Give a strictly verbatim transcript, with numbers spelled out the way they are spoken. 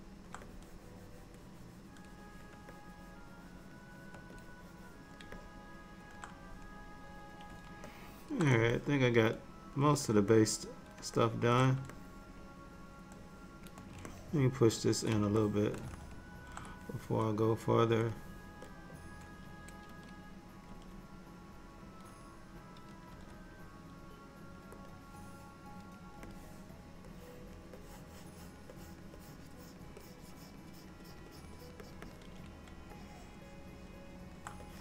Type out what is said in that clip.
Alright, I think I got most of the base stuff done. Let me push this in a little bit before I go further.